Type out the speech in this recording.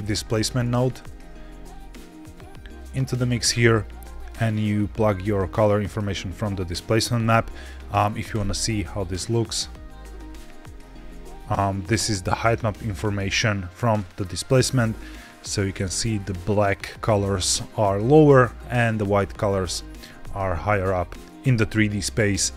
displacement node into the mix here, and you plug your color information from the displacement map. If you want to see how this looks, this is the height map information from the displacement. So you can see the black colors are lower and the white colors are higher up in the 3D space.